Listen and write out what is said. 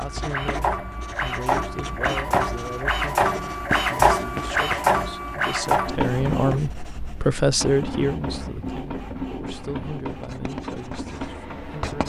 atılımı engaged as well as the other company the instructions of the sectarian army professed their adherence to the king were still hindered by many pleasures.